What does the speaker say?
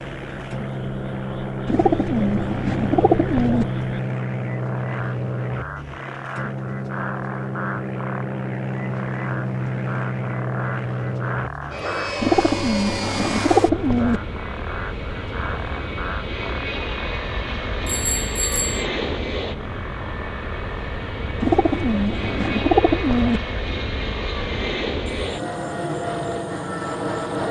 (no speech)